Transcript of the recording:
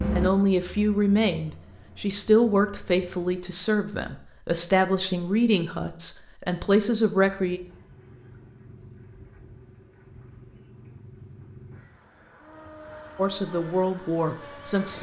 and only a few remained, she still worked faithfully to serve them, establishing reading huts and places of recreation. Course of the World War, since